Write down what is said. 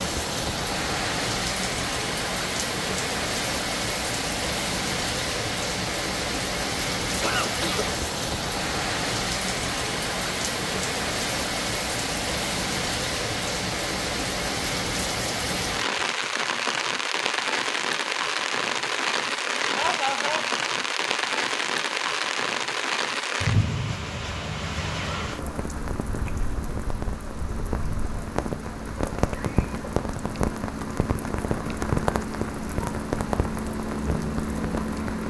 (no speech)